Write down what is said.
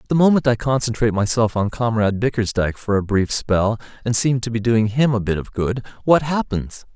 The moment I concentrate myself on Comrade Bickersdyke for a brief spell and seem to be doing him a bit of good, what happens?